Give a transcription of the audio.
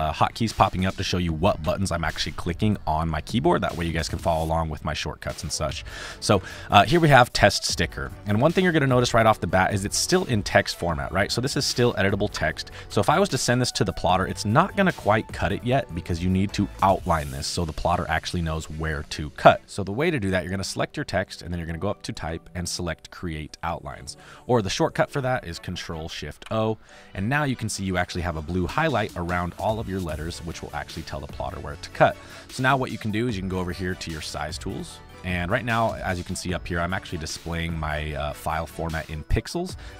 hotkeys popping up to show you what buttons I'm actually clicking on my keyboard. That way you guys can follow along with my shortcuts and such. So here we have test sticker. And one thing you're going to notice right off the bat is it's still in text format, right? So this is still editable text. So if I was to send this to the plotter, it's not going to quite cut it yet because you need to outline this so the plotter actually knows where to cut. So the way to do that, you're going to select your text and then you're going to go up to type and select create outlines. Or the shortcut for that is Control-Shift-O. And now you can see you actually have a blue highlight around all of your letters, which will actually tell the plotter where to cut. So now what you can do is you can go over here to your size tools. And right now, as you can see up here, I'm actually displaying my file format in pixels.